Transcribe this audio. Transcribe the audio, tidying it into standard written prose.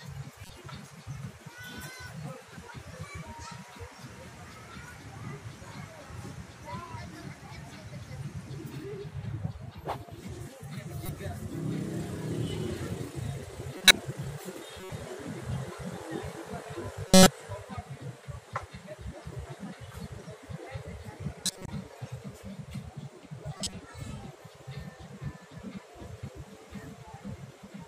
(no speech)